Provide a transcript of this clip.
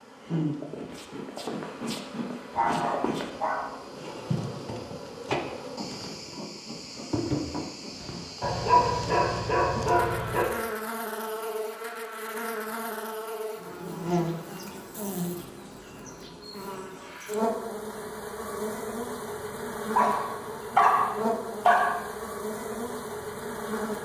(no speech)